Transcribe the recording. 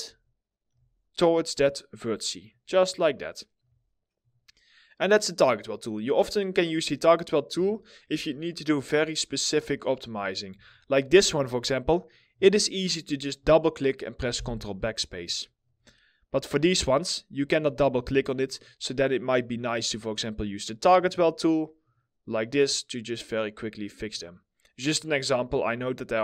towards that vertex, just like that. And that's the target weld tool. You often can use the target weld tool if you need to do very specific optimizing. Like this one, for example, it is easy to just double click and press Ctrl backspace. But for these ones, you cannot double click on it, so that it might be nice to, for example, use the target weld tool like this to just very quickly fix them. Just an example, I know that there